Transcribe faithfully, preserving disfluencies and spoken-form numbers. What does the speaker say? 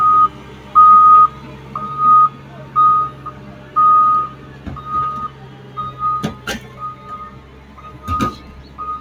(no speech)